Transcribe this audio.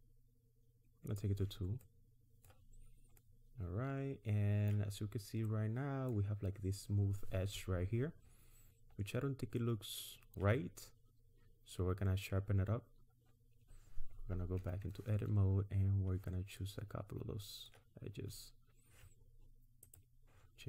I'm gonna take it to 2. All right, and as you can see right now, we have like this smooth edge right here, which I don't think it looks right. So we're gonna sharpen it up. We're gonna go back into edit mode and we're gonna choose a couple of those edges.